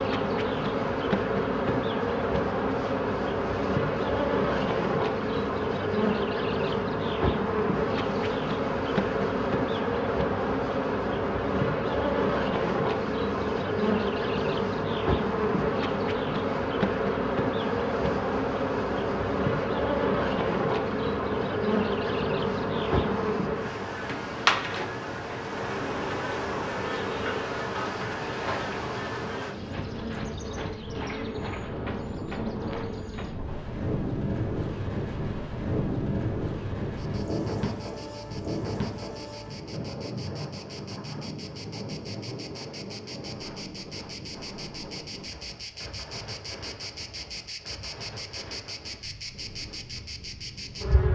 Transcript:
(no speech)